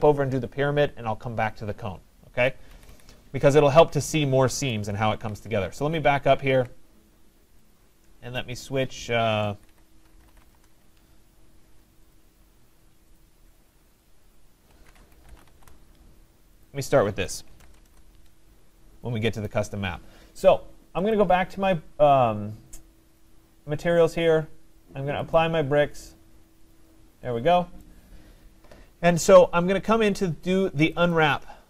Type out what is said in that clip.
over and do the pyramid, and I'll come back to the cone, okay? Because it'll help to see more seams and how it comes together. So let me back up here, and let me switch. Let me start with this when we get to the custom map. So I'm going to go back to my materials here. I'm going to apply my bricks. There we go. And so I'm going to come in to do the unwrap